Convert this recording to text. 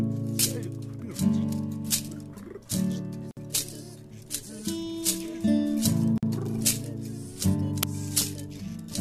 (no speech)